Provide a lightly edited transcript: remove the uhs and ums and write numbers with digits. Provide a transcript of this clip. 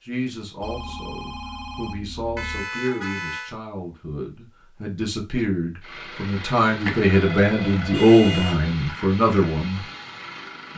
Jesus also, whom he saw so clearly in his childhood, had disappeared from the time that they had abandoned the old vine for another one.